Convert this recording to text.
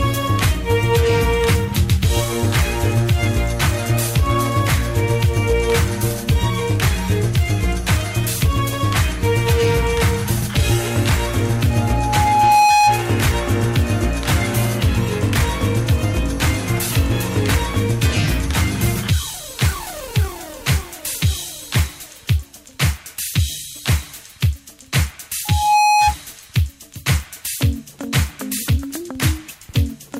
(no speech)